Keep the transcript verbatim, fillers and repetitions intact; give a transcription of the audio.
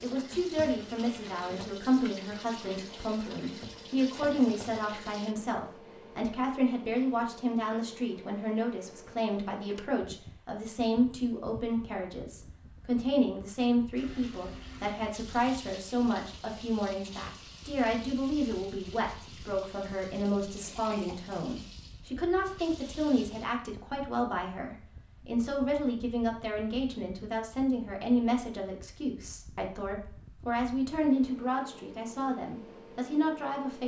It was too dirty for Missus Allen to accompany her husband to the Plum Room. He accordingly set off by himself, and Catherine had barely watched him down the street when her notice was claimed by the approach of the same two open carriages, containing the same three people that had surprised her so much a few mornings back. "Dear, I do believe it will be wet," broke from her in a most desponding tone. She could not think the Tilneys had acted quite well by her, in so readily giving up their engagement without sending her any message of excuse, cried Thorpe, "for as we turned into Broad Street I saw them. Does he not drive a phaeton?"